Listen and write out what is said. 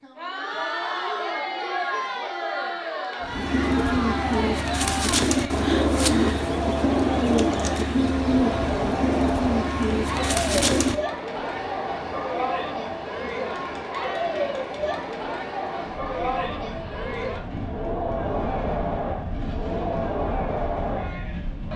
(no speech)